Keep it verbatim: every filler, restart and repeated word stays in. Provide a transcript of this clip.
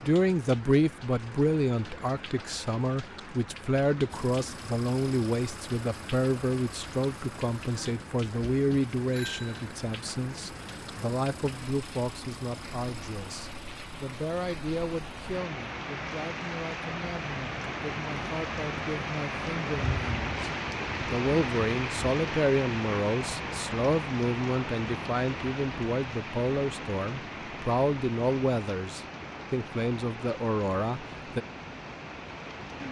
During the brief but brilliant Arctic summer, which flared across the lonely wastes with a fervor which strove to compensate for the weary duration of its absence, the life of Blue Fox was not arduous. The bare idea would kill me, would drive me like a madman, to put my heart out with my fingernails. The wolverine, solitary and morose, slow of movement and defiant even towards the polar storm, prowled in all weathers, flames of the aurora,